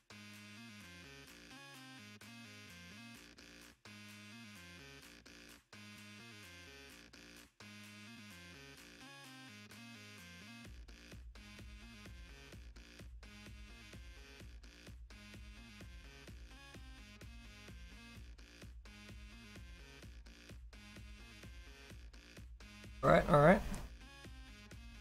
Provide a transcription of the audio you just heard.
All right.